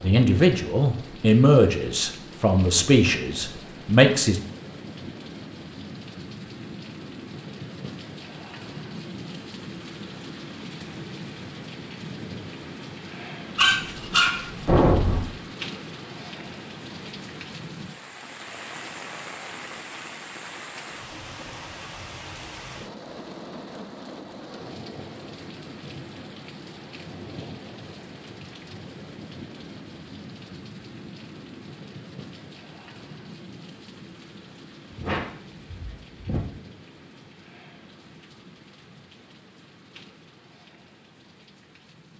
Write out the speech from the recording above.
The individual emerges from the species, makes his